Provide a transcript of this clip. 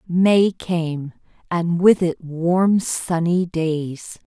May came, and with it warm sunny days.